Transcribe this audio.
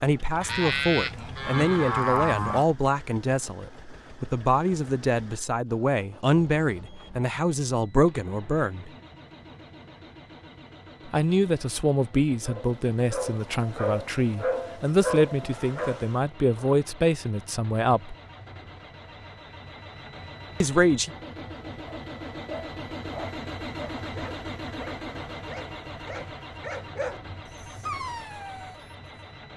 And he passed through a ford, and then he entered a land all black and desolate, with the bodies of the dead beside the way, unburied, and the houses all broken or burned. I knew that a swarm of bees had built their nests in the trunk of our tree, and this led me to think that there might be a void space in it somewhere up. His rage.